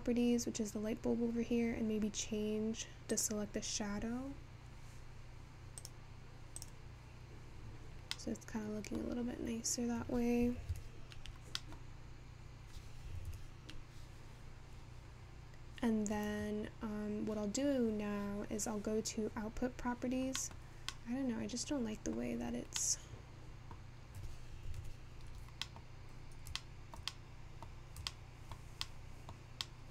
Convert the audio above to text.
properties, which is the light bulb over here, and maybe change to select the shadow. So it's kind of looking a little bit nicer that way. And then what I'll do now is I'll go to output properties. I don't know, I just don't like the way that it's